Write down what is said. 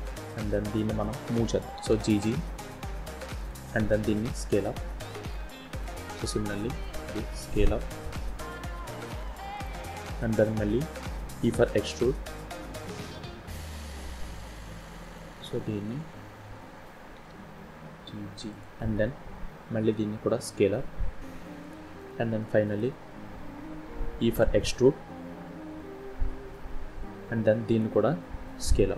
And then దీన్ని మనం move చేద్దాం. సో GG అండ్ దెన్ దీన్ని స్కేల్ అప్. సో సిమిలర్లీ ఇది స్కేల్ అప్ అండ్ దెన్ మళ్ళీ E ఫర్ ఎక్స్ట్రూడ్. సో దీన్ని GG అండ్ దెన్ మళ్ళీ దీన్ని కూడా scale up and then finally E for extrude and then దీన్ని కూడా స్కేల్ అప్.